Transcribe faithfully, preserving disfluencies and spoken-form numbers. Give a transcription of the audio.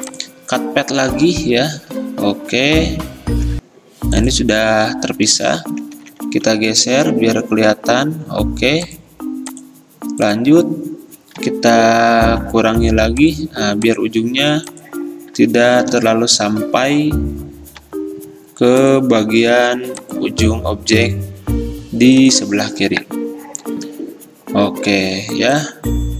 cut pad lagi ya. Oke, nah ini sudah terpisah, kita geser biar kelihatan. Oke, lanjut kita kurangi lagi, nah, biar ujungnya tidak terlalu sampai ke bagian ujung objek di sebelah kiri. Oke ya.